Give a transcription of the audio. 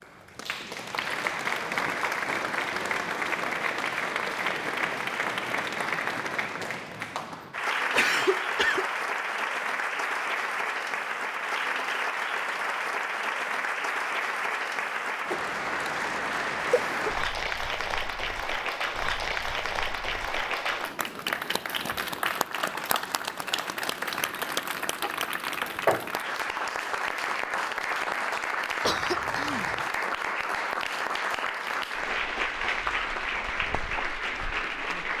(no speech)